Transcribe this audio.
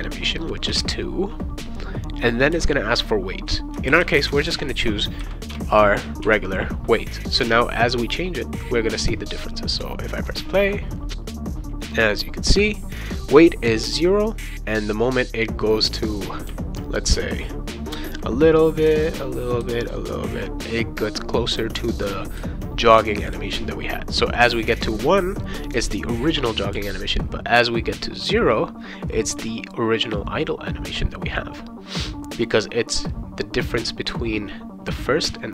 animation, which is 2, and then it's going to ask for weight. In our case, we're just going to choose our regular weight. So now as we change it, we're going to see the differences. So if I press play, as you can see, weight is 0, and the moment it goes to, let's say, a little bit, it gets closer to the jogging animation that we had. So as we get to 1, it's the original jogging animation, but as we get to 0, it's the original idle animation that we have, because it's the difference between the first and